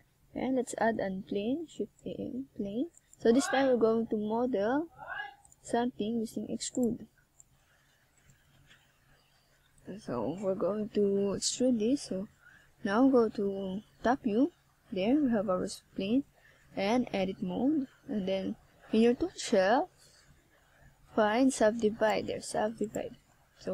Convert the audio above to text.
And let's add an plane, Shift A, plane. So this time we're going to model something using extrude. So we're going to extrude this. So now go to top view. There we have our plane and edit mode. And then in your tool shelf, find subdivide. There's subdivide.